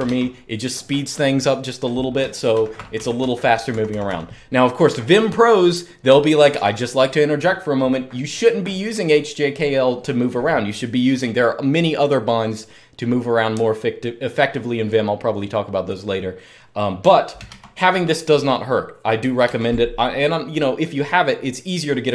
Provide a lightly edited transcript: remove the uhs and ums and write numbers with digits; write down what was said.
for me. It just speeds things up just a little bit, so it's a little faster moving around. Now, of course, Vim Pros, they'll be like, I'd just like to interject for a moment. You shouldn't be using HJKL to move around. You should be using, there are many other binds to move around more effectively in Vim. I'll probably talk about those later. But having this does not hurt. I do recommend it. And, you know, if you have it, it's easier to get